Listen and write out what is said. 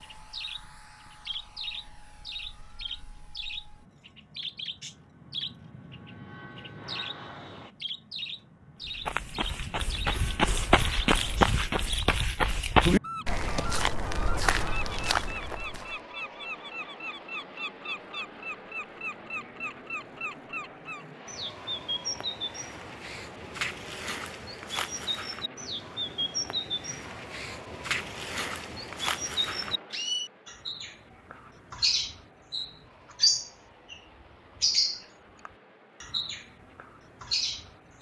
(no speech)